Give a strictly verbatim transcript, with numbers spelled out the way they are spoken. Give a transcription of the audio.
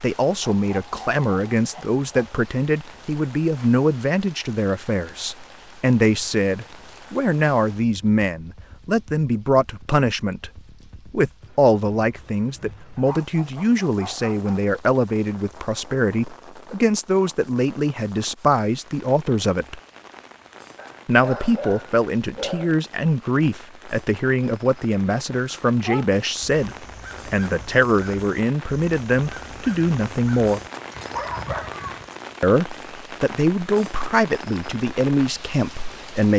They also made a clamor against those that pretended he would be of no advantage to their affairs. And they said, Where now are these men? Let them be brought to punishment, with all the like things that multitudes usually say when they are elevated with prosperity against those that lately had despised the authors of it. Now the people fell into tears and grief at the hearing of what the ambassadors from Jabesh said, and the terror they were in permitted them to do nothing more. That they would go privately to the enemy's camp and make